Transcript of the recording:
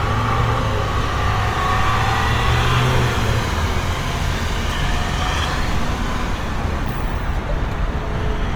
(no speech)